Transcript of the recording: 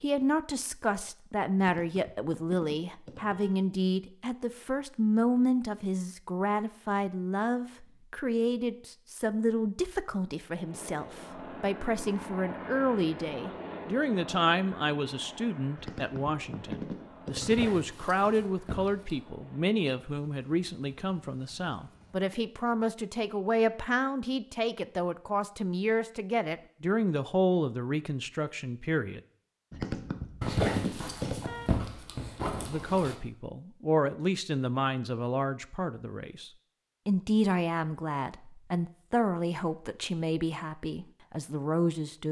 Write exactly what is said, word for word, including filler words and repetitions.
He had not discussed that matter yet with Lily, having indeed, at the first moment of his gratified love, created some little difficulty for himself by pressing for an early day. During the time I was a student at Washington, the city was crowded with colored people, many of whom had recently come from the South. But if he promised to take away a pound, he'd take it, though it cost him years to get it. During the whole of the Reconstruction period, the colored people, or at least in the minds of a large part of the race. Indeed I am glad, and thoroughly hope that she may be happy, as the roses do.